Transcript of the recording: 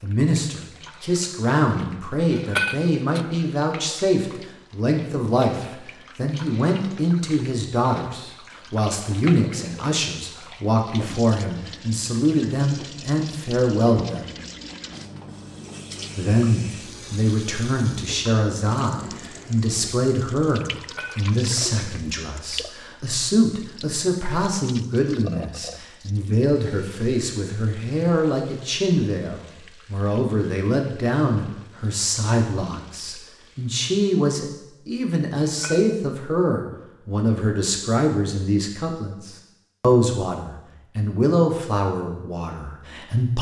The minister kissed ground and prayed that they might be vouchsafed length of life. Then he went into his daughters, whilst the eunuchs and ushers walked before him and saluted them and farewelled them. Then they returned to Sherazad and displayed her in the second dress, a suit of surpassing goodliness, and veiled her face with her hair like a chin veil. Moreover, they let down her side locks, and she was even as saith of her one of her describers in these couplets: rose water and willow flower water and